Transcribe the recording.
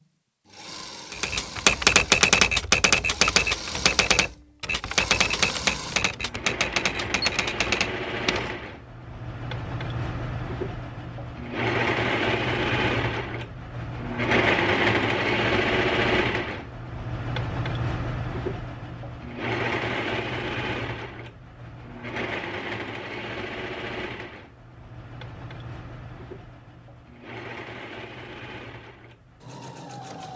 (no speech)